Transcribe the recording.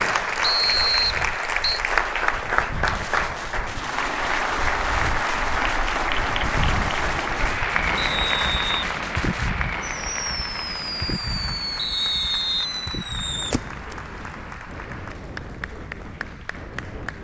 (no speech)